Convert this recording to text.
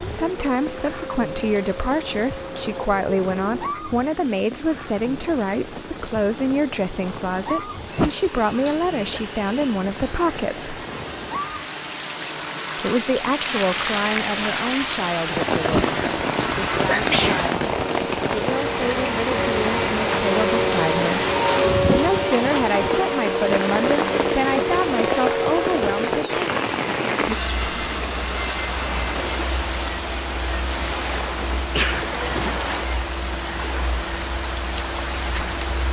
"Sometime subsequent to your departure," she quietly went on, "one of the maids was setting to rights the clothes in your dressing closet, and she brought me a letter she found in one of the pockets." It was the actual crying of her own child which awoke her, disguised child, the ill-fated little being in the cradle beside her. No sooner had I set my foot in London than I found myself overwhelmed with